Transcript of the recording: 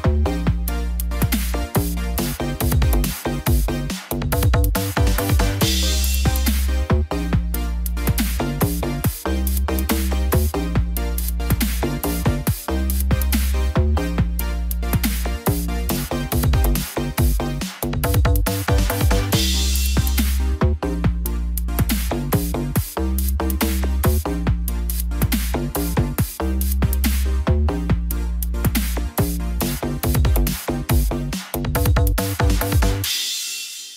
(no speech)